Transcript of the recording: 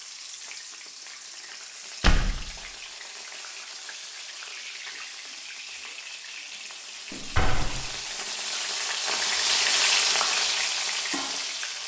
(no speech)